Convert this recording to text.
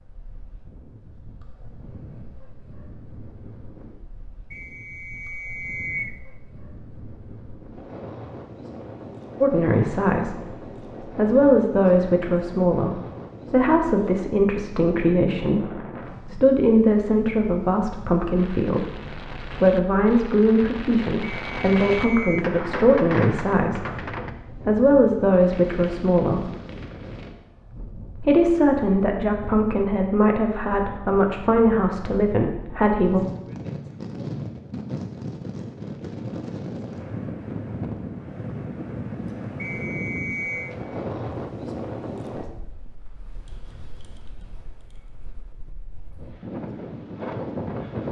Ordinary size, as well as those which were smaller. The house of this interesting creation stood in the center of a vast pumpkin field, where the vines grew in profusion and bore pumpkins of extraordinary size, as well as those which were smaller. It is certain that Jack Pumpkinhead might have had a much finer house to live in, had he wanted.